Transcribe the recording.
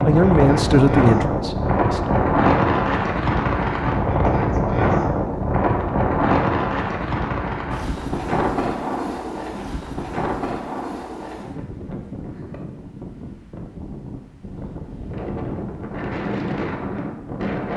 A young man stood at the entrance.